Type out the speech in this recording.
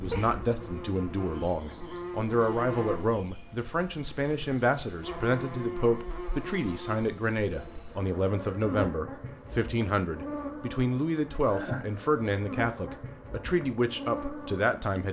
was not destined to endure long. On their arrival at Rome, the French and Spanish ambassadors presented to the Pope the treaty signed at Granada on the 11th of November, 1500, between Louis XII and Ferdinand the Catholic, a treaty which up to that time had